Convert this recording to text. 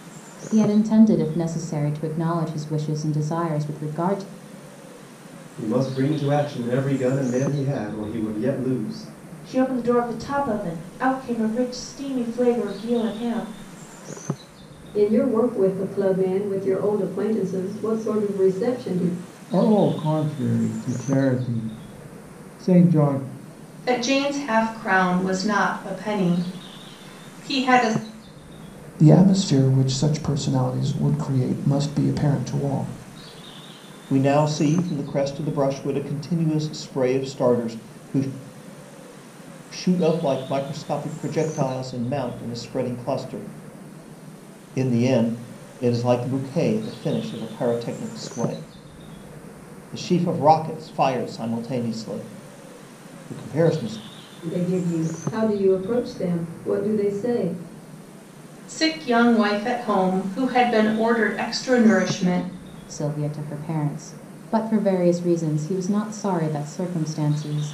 He had intended, if necessary, to acknowledge his wishes and desires with regard to. He must bring to action every gun and man he had, or he would yet lose. She opened the door of the top oven. Out came a rich, steamy flavor of veal and ham. In your work with the clubman, with your old acquaintances, what sort of reception did you? All contrary to charity. St. John. That Jane's half-crown was not a penny. He had a... The atmosphere which such personalities would create must be apparent to all. We now see from the crest of the brushwood a continuous spray of starters who shoot up like microscopic projectiles and mount in a spreading cluster. In the end, it is like a bouquet at the finish of a pyrotechnic display. The sheaf of rockets fired simultaneously. The comparisons they give you, how do you approach them? What do they say? Sick young wife at home who had been ordered extra nourishment. Sylvia to her parents, but for various reasons he was not sorry that circumstances